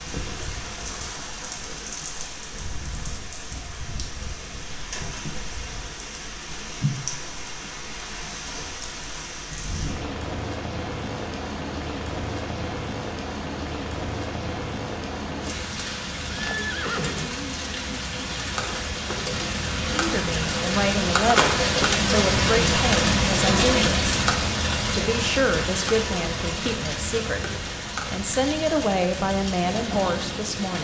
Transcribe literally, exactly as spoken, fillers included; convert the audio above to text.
Hinder me from writing a letter, so with great pain as I do this, to be sure this good man can keep no secret, and sending it away by a man and horse this morning.